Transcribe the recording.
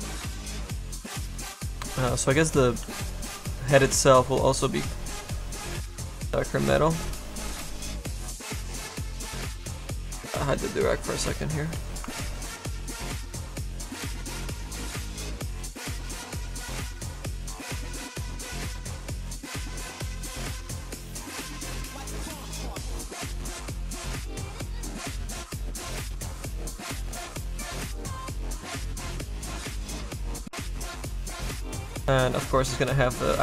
So I guess the head itself will also be darker metal. I had the Durac for a second here. And of course it's gonna have the